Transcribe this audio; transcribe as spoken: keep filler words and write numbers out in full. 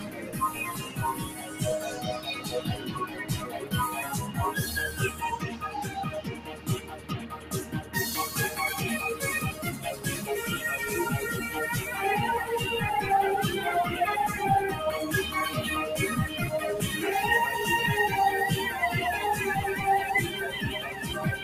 (no speech)